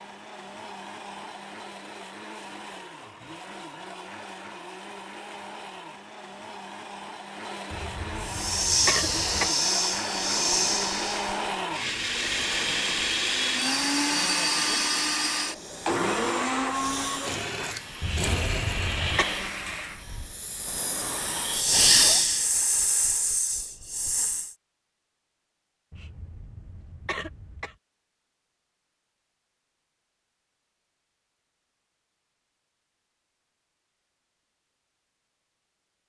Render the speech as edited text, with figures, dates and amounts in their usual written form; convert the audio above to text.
(no speech)